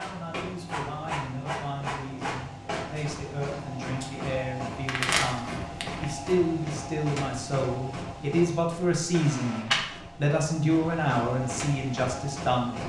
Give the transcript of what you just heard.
That means to lie in no rhyme or reason, taste the earth and drink the air and feel the sun. Be still, my soul, it is but for a season. Let us endure an hour and see injustice done.